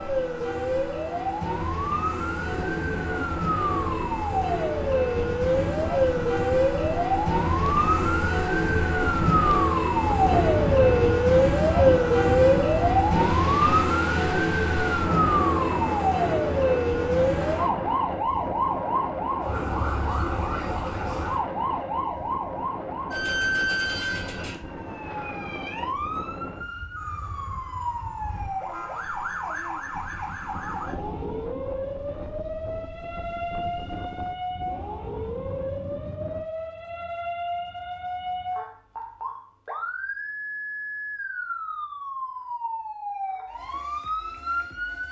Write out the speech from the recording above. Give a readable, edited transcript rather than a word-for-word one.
(no speech)